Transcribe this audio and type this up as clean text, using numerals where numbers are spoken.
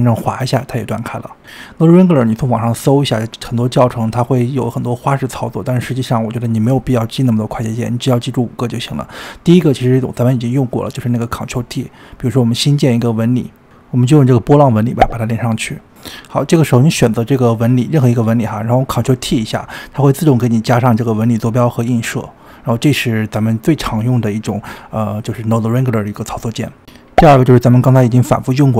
正滑一下，它也断开了。那 Wrangler 你从网上搜一下，很多教程它会有很多花式操作，但是实际上我觉得你没有必要记那么多快捷键，你只要记住5个就行了。第一个其实咱们已经用过了，就是那个 Ctrl+T。比如说我们新建一个纹理，我们就用这个波浪纹理把它连上去。好，这个时候你选择这个纹理，任何一个纹理哈，然后 Ctrl+T 一下，它会自动给你加上这个纹理坐标和映射。然后这是咱们最常用的一种就是 Node Wrangler 的一个操作键。第二个就是咱们刚才已经反复用过